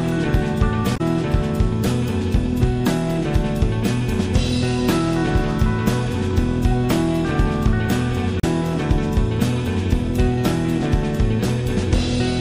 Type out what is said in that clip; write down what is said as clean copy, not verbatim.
(no speech)